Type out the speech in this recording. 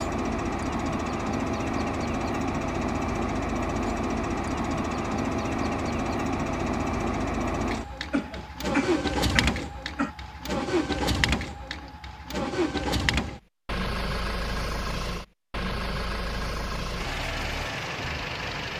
(no speech)